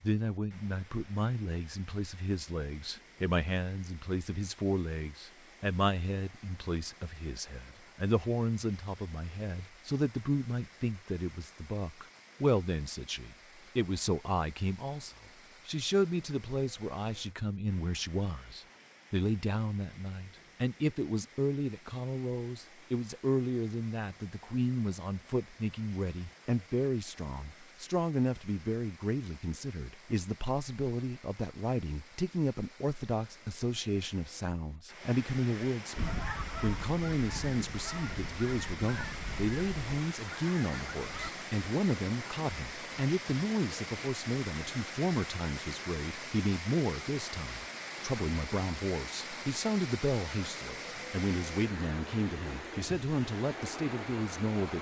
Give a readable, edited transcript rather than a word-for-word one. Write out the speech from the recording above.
Then I went and I put my legs in place of his legs, and my hands in place of his forelegs, and my head in place of his head, and the horns on top of my head, so that the brute might think that it was the buck. Well then, said she, it was so I came also. She showed me to the place where I should come in where she was. They lay down that night, and if it was early that Conall rose, it was earlier than that the Queen was on foot making ready. And very strong enough to be very gravely considered, is the possibility of that writing taking up an orthodox association of sounds and becoming a word speaker. When Conall and his sons perceived that the gillies were gone, they laid hands again on the horse, and one of them caught him. And if the noise that the horse made on the 2 former times was great, he made more this time, troubling my brown horse. He sounded the bell hastily, and when his waiting man came to him, he said to him to let the stable gillies know that